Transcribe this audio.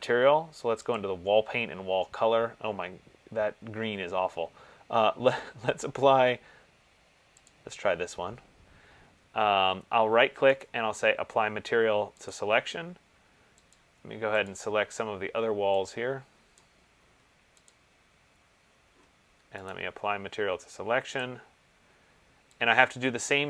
material. So let's go into the wall paint and wall color. Oh my, that green is awful. Let's apply, let's try this one. I'll right click and I'll say apply material to selection. Let me go ahead and select some of the other walls here. And let me apply material to selection. And I have to do the same